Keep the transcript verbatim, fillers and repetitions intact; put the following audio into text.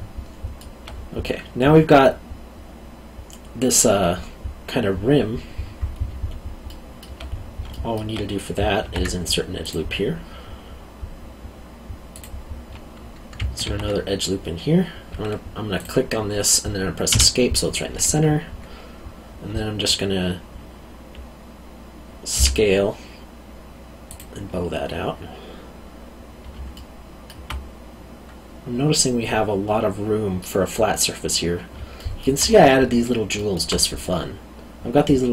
Okay, now we've got this uh, kind of rim. All we need to do for that is insert an edge loop here. Insert another edge loop in here. I'm gonna, I'm gonna click on this and then I'm gonna press escape so it's right in the center. And then I'm just gonna scale and bow that out. I'm noticing we have a lot of room for a flat surface here. You can see I added these little jewels just for fun. I've got these little